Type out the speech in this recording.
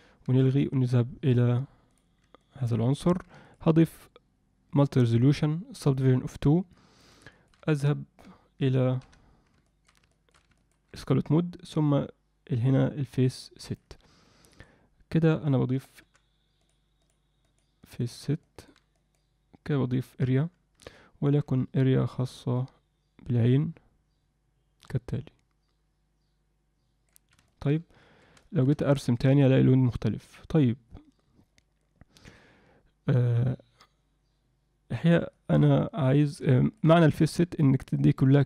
ونلغي ونذهب إلى هذا العنصر. هضيف multi resolution subdivision of 2. أذهب إلى sculpt mode ثم هنا الفيس set. كده أنا بضيف فيس set. كده بضيف اريا، ولكن اريا خاصة بالعين كالتالي. طيب لو جيت ارسم تاني الاقي لون مختلف. طيب الحقيقة انا عايز معنى الفيس set انك تدي كلها